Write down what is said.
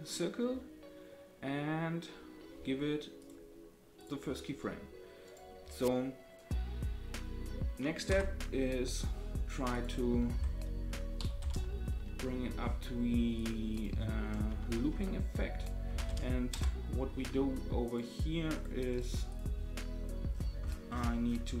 circle and give it the first keyframe. So next step is try to bring it up to the looping effect, and what we do over here is I need to